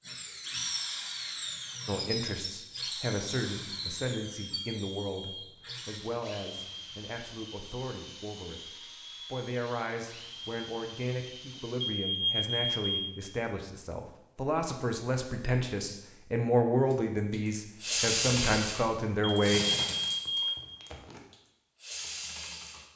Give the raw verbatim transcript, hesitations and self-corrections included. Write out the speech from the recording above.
Well, interests have a certain ascendancy in the world, as well as an absolute authority over it, for they arise where an organic equilibrium has naturally established itself. Philosophers less pretentious and more worldly than these have sometimes felt in their way